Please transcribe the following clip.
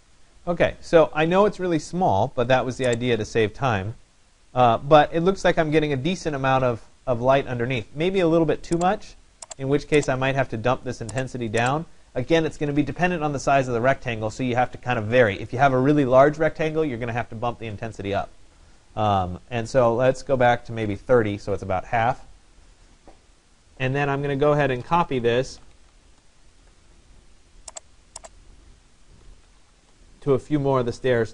Okay, so I know it's really small, but that was the idea, to save time. But it looks like I'm getting a decent amount of light underneath. Maybe a little bit too much, in which case I might have to dump this intensity down. Again, it's going to be dependent on the size of the rectangle, so you have to kind of vary. If you have a really large rectangle, you're going to have to bump the intensity up. And so let's go back to maybe 30, so it's about half. And then I'm going to go ahead and copy this to a few more of the stairs.